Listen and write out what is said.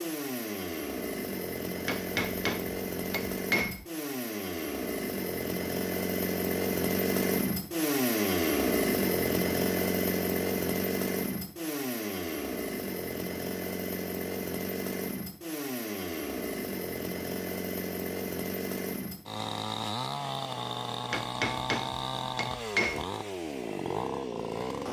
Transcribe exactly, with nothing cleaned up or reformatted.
(no speech)